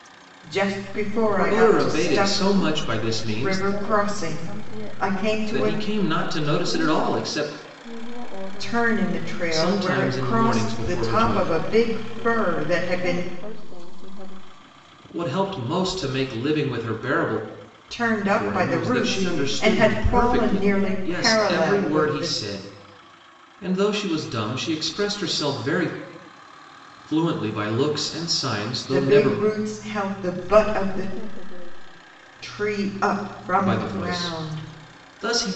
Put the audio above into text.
Just before I got abated so much by this means river crossing, I came to that he came not to notice it at all, except turn in the trail sometimes where it crossed the top of a big fir that had been. What helped most to make living with her bearable turned up by the roots and had fallen nearly parallel. Every word he said. And though she was dumb, she expressed herself very fluently by looks and signs, though never. The big roots held the butt of the tree up from the ground. Thus he